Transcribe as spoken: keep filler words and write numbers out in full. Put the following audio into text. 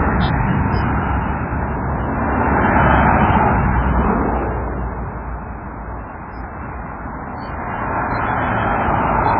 (no speech)